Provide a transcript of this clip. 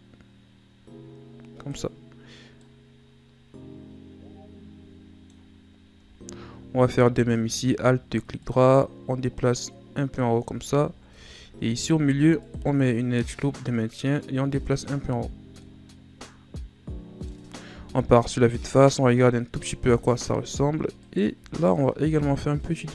Comme ça. On va faire de même ici. Alt, clic droit. On déplace un peu en haut comme ça. Et ici au milieu, on met une edge loop de maintien et on déplace un peu en haut. On part sur la vue de face, on regarde un tout petit peu à quoi ça ressemble. Et là, on va également faire un petit